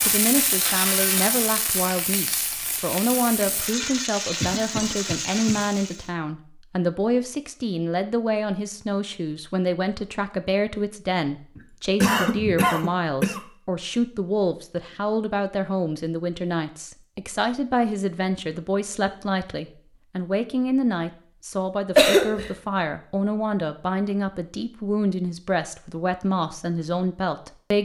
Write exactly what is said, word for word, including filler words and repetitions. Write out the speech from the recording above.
But the minister's family never lacked wild meat, for Onawanda proved himself a better hunter than any man in the town, and the boy of sixteen led the way on his snowshoes when they went to track a bear to its den, chase the deer for miles, or shoot the wolves that howled about their homes in the winter nights. Excited by his adventure, the boy slept lightly, and waking in the night, saw by the flicker of the fire Onawanda binding up a deep wound in his breast with wet moss and his own belt.